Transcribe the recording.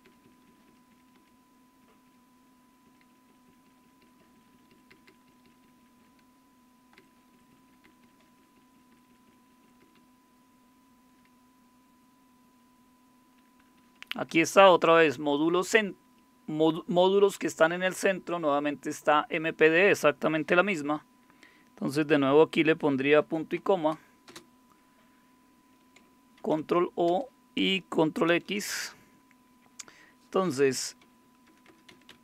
Aquí está otra vez módulos que están en el centro, nuevamente está MPD, exactamente la misma. Entonces de nuevo aquí le pondría punto y coma, control O y control X. Entonces